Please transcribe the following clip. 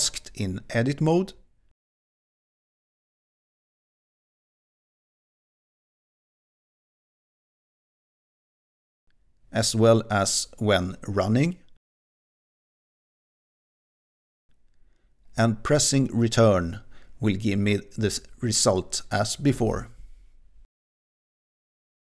in edit mode. As well as when running. And pressing return will give me the result as before.